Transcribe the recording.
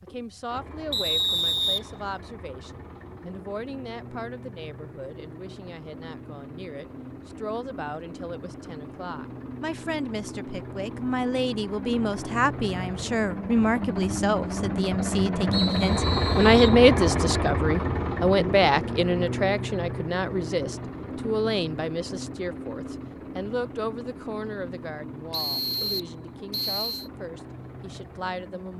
I came softly away from my place of observation, and avoiding that part of the neighborhood and wishing I had not gone near it, strolled about until it was 10 o'clock. My friend Mr. Pickwick, my lady will be most happy, I am sure. Remarkably so, said the MC, taking the hint. When I had made this discovery, I went back, in an attraction I could not resist, to a lane by Mrs. Steerforth's, and looked over the corner of the garden wall. Allusion to King Charles I, he should fly to the memorial.